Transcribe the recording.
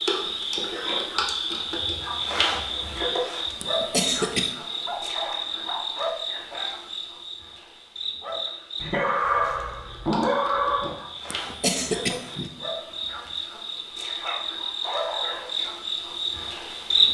(no speech)